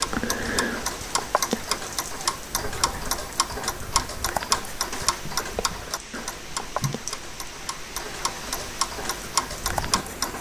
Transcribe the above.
(no speech)